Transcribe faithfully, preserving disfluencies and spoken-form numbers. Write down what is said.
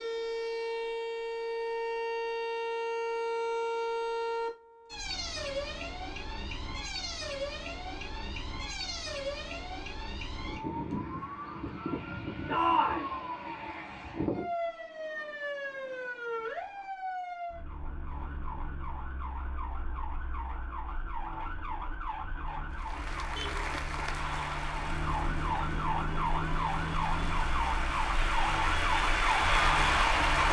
(no speech)